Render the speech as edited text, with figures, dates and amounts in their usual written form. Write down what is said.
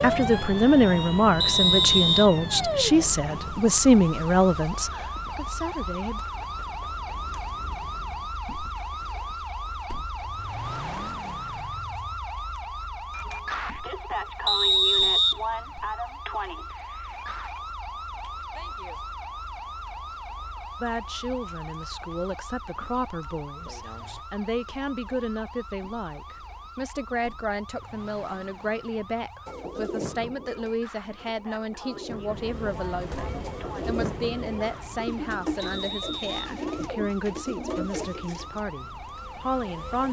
After the preliminary remarks in which he indulged, she said, with seeming irrelevance, "But Saturday had..." Dispatch calling Unit 1, Adam 20. Thank you. Bad children in the school except the Cropper boys, and they can be good enough if they like. Mr. Gradgrind took the mill owner greatly aback with the statement that Louisa had no intention whatever of eloping, and was then in that same house and under his care, securing good seats for Mr. King's party. Polly and Franz